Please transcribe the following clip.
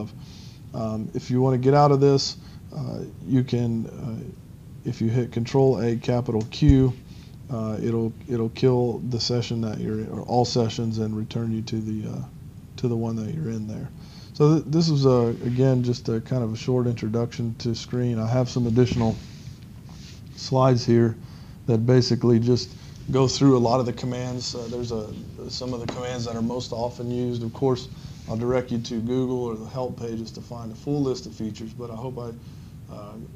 If you want to get out of this, you can, if you hit Control-A, capital Q, it'll kill the session that you're in, or all sessions, and return you to the one that you're in there. So this is again just a kind of a short introduction to Screen. I have some additional slides here that basically just go through a lot of the commands. There's some of the commands that are most often used. Of course, I'll direct you to Google or the help pages to find a full list of features, but I hope I